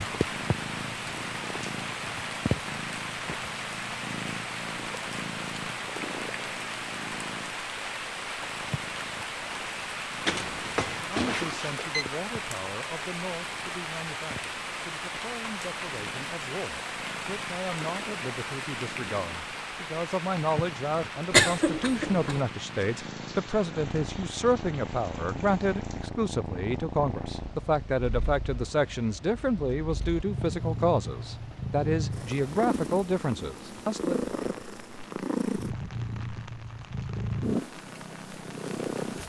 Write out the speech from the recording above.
Consent to the water power of the North to be manufactured to the following declaration of war, which I am not at liberty to disregard, because of my knowledge that, under the Constitution of the United States, the President is usurping a power granted exclusively to Congress. The fact that it affected the sections differently was due to physical causes, that is, geographical differences.